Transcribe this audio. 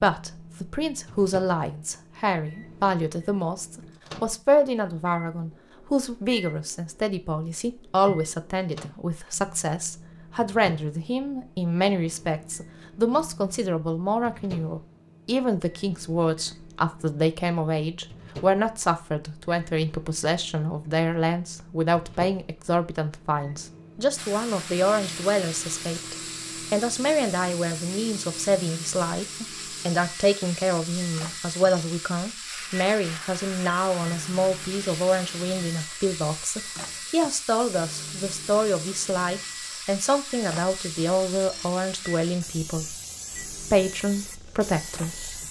But the prince whose alliance Harry valued the most was Ferdinand of Aragon, whose vigorous and steady policy, always attended with success, had rendered him, in many respects, the most considerable monarch in Europe. Even the king's wards, after they came of age, were not suffered to enter into possession of their lands without paying exorbitant fines. Just one of the Orange dwellers escaped, and as Mary and I were the means of saving his life, and are taking care of him as well as we can, Mary has him now on a small piece of orange rind in a pillbox. He has told us the story of his life and something about the other orange-dwelling people. Patron, protector.